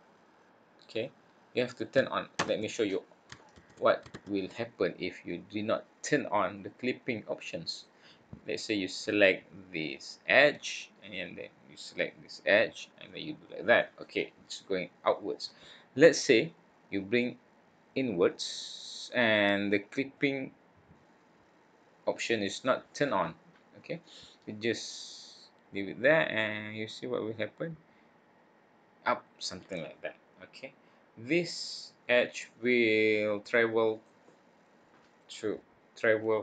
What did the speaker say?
Okay, you have to turn on. Let me show you what will happen if you do not turn on the clipping options. Let's say you select this edge, and then you select this edge, and then you do like that. Okay, it's going outwards. Let's say you bring inwards and the clipping option is not turned on. Okay, you just leave it there and you see what will happen. Up, something like that. Okay, this edge will travel